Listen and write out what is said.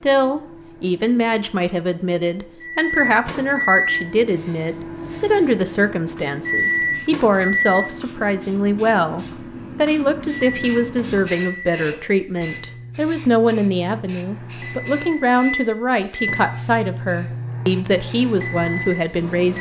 Still, even Madge might have admitted, and perhaps in her heart she did admit, that under the circumstances he bore himself surprisingly well, that he looked as if he was deserving of better treatment. There was no one in the avenue, but looking round to the right he caught sight of her. He believed that he was one who had been raised